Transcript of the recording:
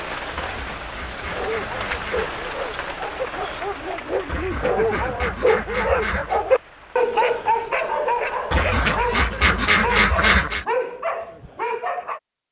(no speech)